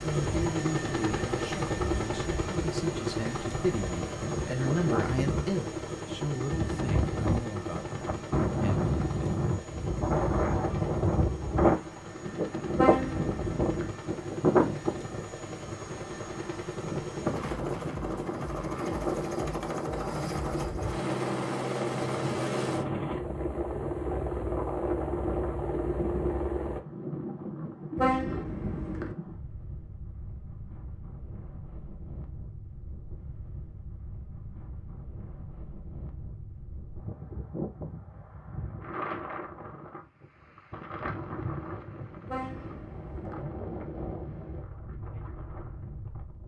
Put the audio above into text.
And remember, I am ill. She'll really think all about